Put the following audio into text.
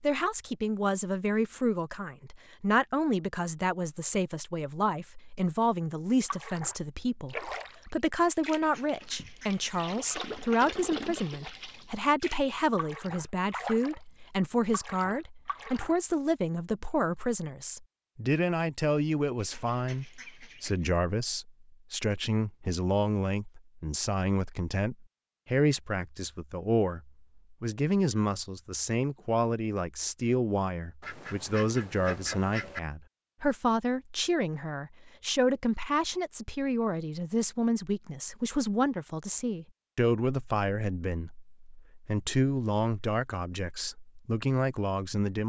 Their housekeeping was of a very frugal kind, not only because that was the safest way of life, involving the least offense to the people, but because they were not rich, and Charles, throughout his imprisonment, had to pay heavily for his bad food, and for his guard, and towards the living of the poorer prisoners. "Didn't I tell you it was fine?" said Jarvis, stretching his long length and sighing with content. Harry's practice with the oar was giving his muscles the same quality like steel wire which those of Jarvis and Ike had. Her father, cheering her, showed a compassionate superiority to this woman's weakness which was wonderful to see. Showed where the fire had been, and two long dark objects, looking like logs in the dim